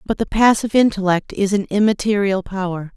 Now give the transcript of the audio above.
But the passive intellect is an immaterial power.